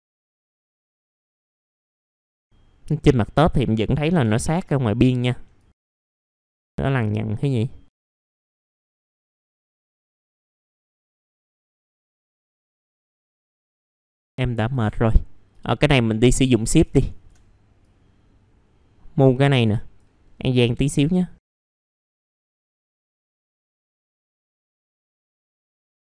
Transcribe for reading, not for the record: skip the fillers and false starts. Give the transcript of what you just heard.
Trên mặt top thì em vẫn thấy là nó sát ra ngoài biên nha. Nó lằng nhằng thế nhỉ. Em đã mệt rồi. Cái này mình đi sử dụng ship đi. Mua cái này nè. An Giang tí xíu nhé.